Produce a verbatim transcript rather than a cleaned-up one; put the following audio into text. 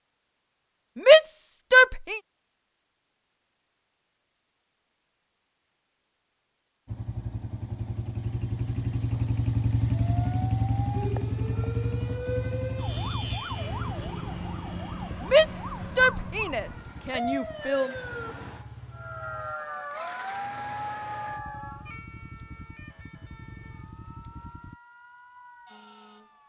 Mister Pink! Mister Penis, can you fill...